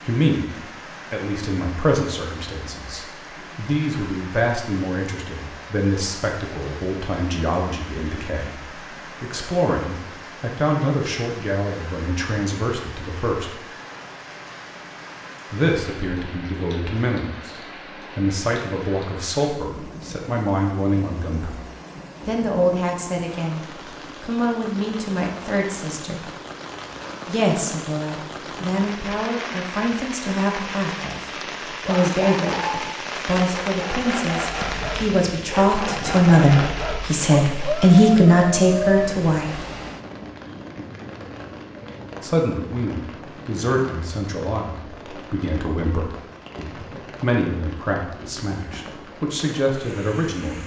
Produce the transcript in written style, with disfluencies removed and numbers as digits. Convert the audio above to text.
To me, at least in my present circumstances, these would be vastly more interesting than this spectacle of old-time geology in decay. Exploring, I found another short gallery running transversely to the first. This appeared to be devoted to minerals, and the sight of a block of sulfur set my mind running on gunpowder. Then the old hag said again, "Come on with me to my third sister." "Yes," said the lad. "Man of power are fine things to have half of." It was daybreak, but as for the princess, he was betrothed to another, he said, and he could not take her to wife. Suddenly we, deserted the central aisle, began to whimper. Many of them cracked and smashed, which suggested that originally